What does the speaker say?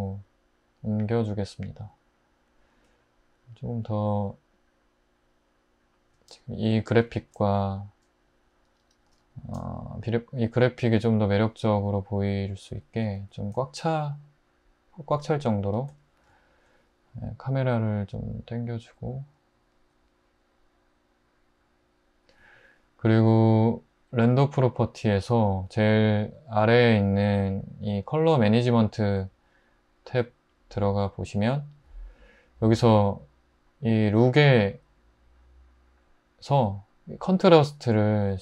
옮겨주겠습니다. 조금 더 지금 이 그래픽과 이 그래픽이 좀 더 매력적으로 보일 수 있게 좀 꽉 찰 정도로 카메라를 좀 당겨주고, 그리고 렌더 프로퍼티에서 제일 아래에 있는 이 컬러 매니지먼트 탭 들어가 보시면 여기서 이 룩에서 컨트라스트를